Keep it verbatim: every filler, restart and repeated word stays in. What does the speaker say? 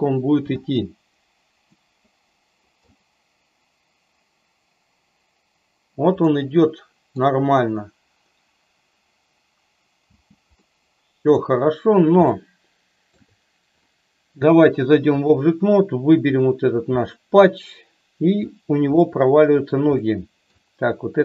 он будет идти. Вот он идет нормально. Все хорошо, но давайте зайдем в Object Mode, выберем вот этот наш патч, и у него проваливаются ноги. Так, вот это